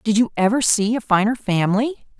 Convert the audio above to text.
Did you ever see a finer family?